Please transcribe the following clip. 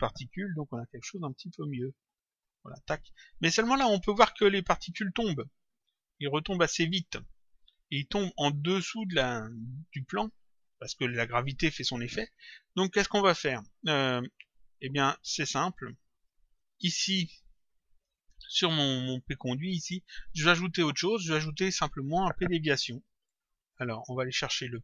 particules, donc on a quelque chose d'un petit peu mieux. Voilà, tac. Mais seulement là, on peut voir que les particules tombent. Ils retombent assez vite. Et ils tombent en dessous de du plan, parce que la gravité fait son effet. Donc qu'est-ce qu'on va faire? Eh bien, c'est simple. Ici, sur mon P conduit, ici, je vais ajouter autre chose. Je vais ajouter simplement un P déviation. Alors, on va aller chercher le